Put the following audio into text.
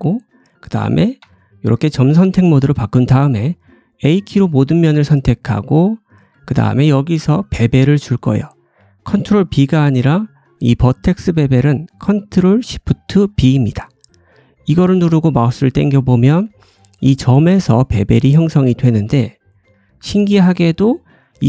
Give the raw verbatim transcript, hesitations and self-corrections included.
바꿨고, 그 다음에 이렇게 점 선택 모드로 바꾼 다음에 A키로 모든 면을 선택하고, 그 다음에 여기서 베벨을 줄 거예요. 컨트롤 B가 아니라 이 버텍스 베벨은 컨트롤 시프트 B입니다. 이거를 누르고 마우스를 당겨 보면 이 점에서 베벨이 형성이 되는데, 신기하게도 이